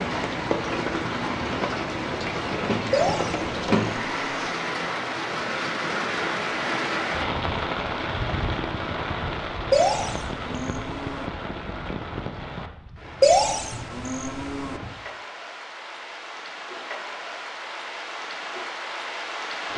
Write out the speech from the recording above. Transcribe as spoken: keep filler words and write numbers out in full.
(no speech)